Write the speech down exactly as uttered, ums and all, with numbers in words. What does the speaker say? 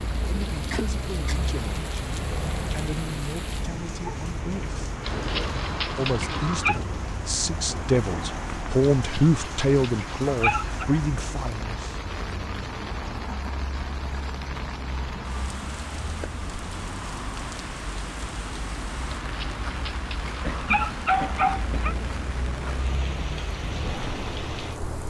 Only intrinsical intelligence and an immortality on earth. Almost instantly, six devils, horned, hoofed, tailed, and clawed, breathing fire.